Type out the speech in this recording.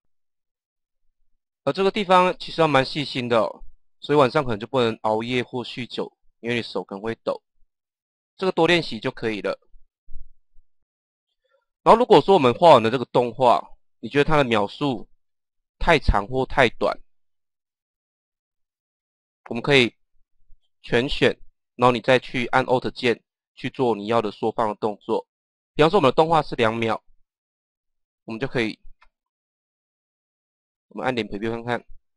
而这个地方其实要蛮细心的哦，所以晚上可能就不能熬夜或酗酒，因为你手可能会抖。这个多练习就可以了。然后如果说我们画完的这个动画，你觉得它的描述太长或太短，我们可以全选，然后你再去按 Alt 键去做你要的缩放的动作。比方说我们的动画是2秒，我们就可以，我们按点 Preview 看看，